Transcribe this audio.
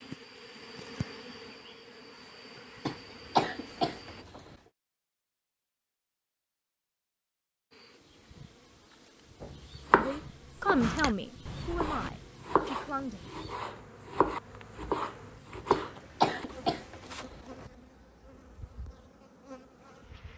Come, tell me, who am I? She clung to him.